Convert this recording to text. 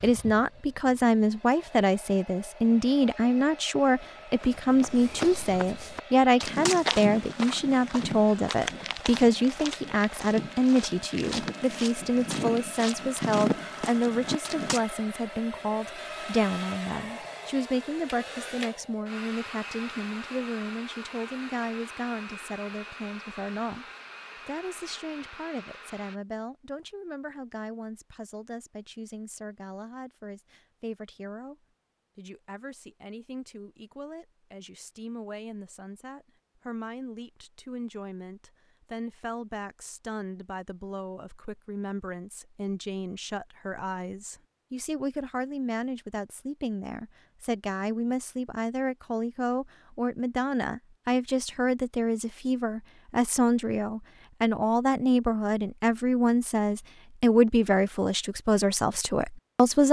It is not because I am his wife that I say this. Indeed, I am not sure it becomes me to say it. Yet I cannot bear that you should not be told of it, because you think he acts out of enmity to you." The feast in its fullest sense was held, and the richest of blessings had been called down on them. She was making the breakfast the next morning when the captain came into the room, and she told him Guy was gone to settle their plans with Arnaud. "That is the strange part of it," said Amabel. "Don't you remember how Guy once puzzled us by choosing Sir Galahad for his favorite hero?" "Did you ever see anything to equal it, as you steam away in the sunset?" Her mind leaped to enjoyment, then fell back stunned by the blow of quick remembrance, and Jane shut her eyes. "You see, we could hardly manage without sleeping there," said Guy. "We must sleep either at Colico or at Madonna. I have just heard that there is a fever at Sondrio, and all that neighborhood, and every one says it would be very foolish to expose ourselves to it. Else was